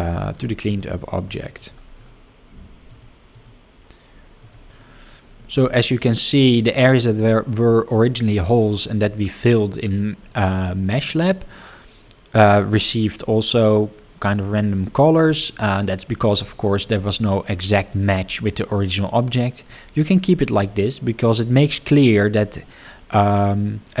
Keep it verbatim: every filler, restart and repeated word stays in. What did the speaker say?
uh, to the cleaned up object. So as you can see, the areas that were, were originally holes and that we filled in uh, MeshLab uh, received also kind of random colors. Uh, that's because, of course, there was no exact match with the original object. You can keep it like this because it makes clear that um,